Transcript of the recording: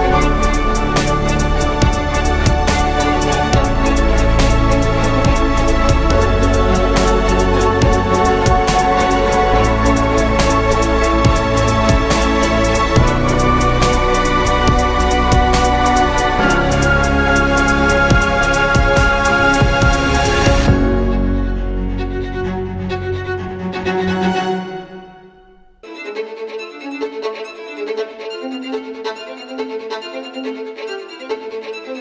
(no speech)